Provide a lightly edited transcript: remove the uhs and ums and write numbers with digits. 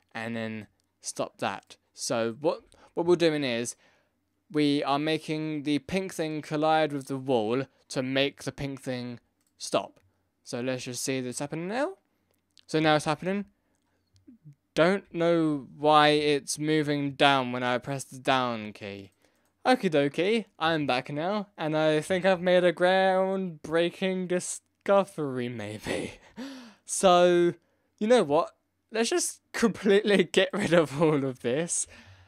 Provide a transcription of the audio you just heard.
and then stop that. So what we're doing is we are making the pink thing collide with the wall to make the pink thing stop. So let's just see this happening now. So now it's happening. Don't know why it's moving down when I press the down key. Okie dokie, I'm back now, and I think I've made a groundbreaking discovery, maybe. So, you know what? Let's just completely get rid of all of this,